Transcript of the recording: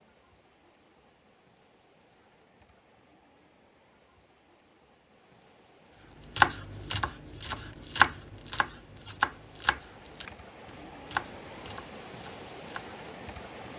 (no speech)